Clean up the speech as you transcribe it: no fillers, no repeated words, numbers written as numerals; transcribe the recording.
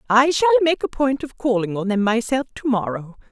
I shall make a point of calling on them myself tomorrow.